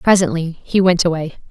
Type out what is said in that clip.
Presently, he went away.